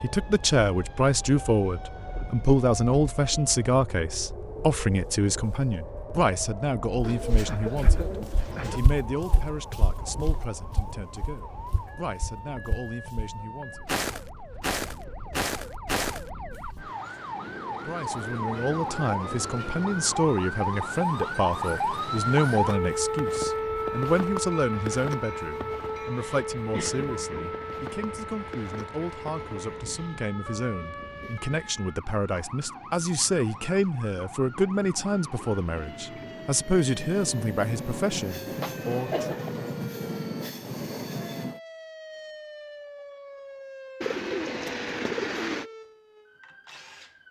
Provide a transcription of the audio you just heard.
He took the chair which Bryce drew forward and pulled out an old-fashioned cigar case, offering it to his companion. Bryce had now got all the information he wanted, and he made the old parish clerk a small present and turned to go. Bryce had now got all the information he wanted. Bryce was wondering all the time if his companion's story of having a friend at Barthorpe was no more than an excuse, and when he was alone in his own bedroom, and reflecting more seriously, he came to the conclusion that old Harker was up to some game of his own, in connection with the Paradise Mystery. As you say, he came here for a good many times before the marriage. I suppose you'd hear something about his profession, or...